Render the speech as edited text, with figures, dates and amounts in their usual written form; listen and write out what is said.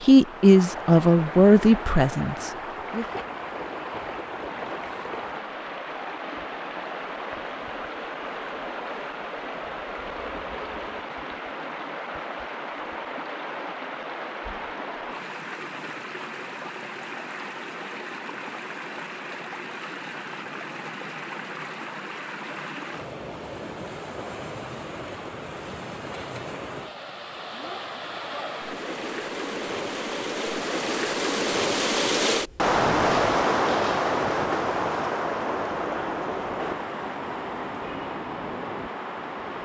He is of a worthy presence.